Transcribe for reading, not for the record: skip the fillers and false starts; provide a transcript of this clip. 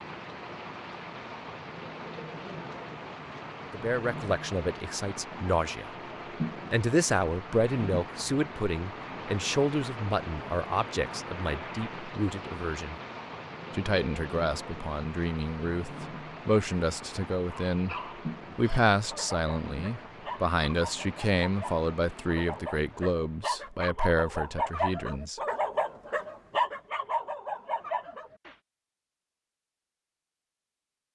The bare recollection of it excites nausea. And to this hour, bread and milk, suet pudding, and shoulders of mutton are objects of my deep-rooted aversion. She tightened her grasp upon dreaming Ruth, motioned us to go within. We passed silently. Behind us she came, followed by 3 of the great globes, by a pair of her tetrahedrons.